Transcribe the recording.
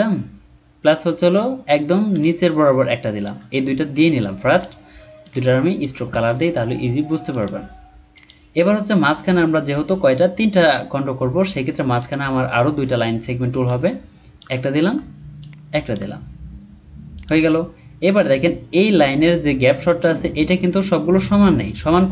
Plus হচ্ছে হলো একদম নিচের বরাবর একটা দিলাম, এই দুইটা দিয়ে নিলাম। ফার্স্ট দুইটার আমি স্ট্রোক কালার দিই, তাহলে ইজি বুঝতে পারবেন। এবার হচ্ছে মাঝখানে আমরা যেহেতু কয়টা 3টা কন্ট্রোল করব, সেক্ষেত্রে মাঝখানে আমার আরও 2টা লাইন সেগমেন্ট টুল হবে, একটা দিলাম একটা দিলাম, হয়ে গেল। এবার দেখেন এই লাইনের যে গ্যাপ শটটা আছে এটা কিন্তু সবগুলো সমান নেই, সমান